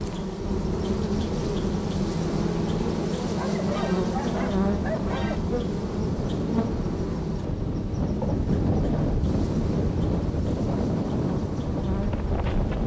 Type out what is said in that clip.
(no speech)